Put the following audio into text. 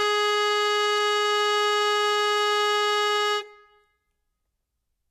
(no speech)